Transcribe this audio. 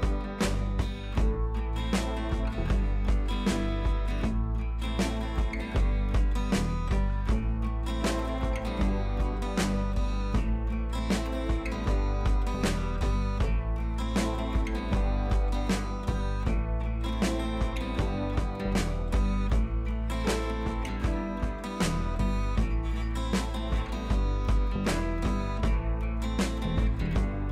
(no speech)